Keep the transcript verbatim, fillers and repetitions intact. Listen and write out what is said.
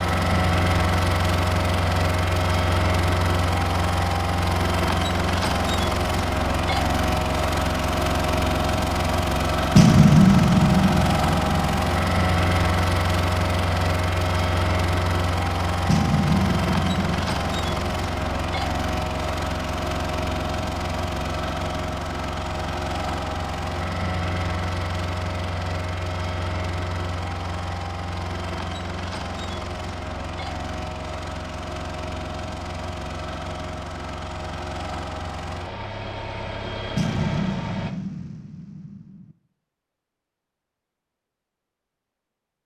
(no speech)